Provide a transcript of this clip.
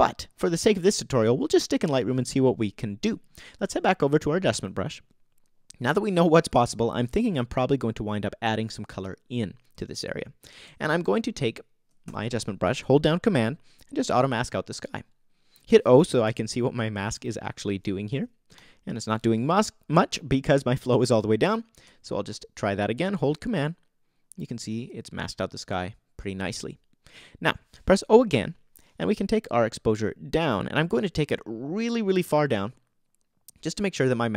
But for the sake of this tutorial, we'll just stick in Lightroom and see what we can do. Let's head back over to our adjustment brush. Now that we know what's possible, I'm thinking I'm probably going to wind up adding some color in to this area. And I'm going to take my adjustment brush, hold down Command, and just auto mask out the sky. Hit O so I can see what my mask is actually doing here. And it's not doing much because my flow is all the way down. So I'll just try that again, hold Command. You can see it's masked out the sky pretty nicely. Now, press O again, and we can take our exposure down. And I'm going to take it really, really far down just to make sure that my